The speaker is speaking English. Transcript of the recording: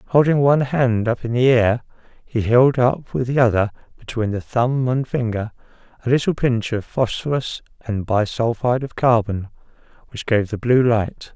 Holding one hand up in the air, he held up with the other, between the thumb and finger, a little pinch of phosphorus and bisulfide of carbon, which gave the blue light.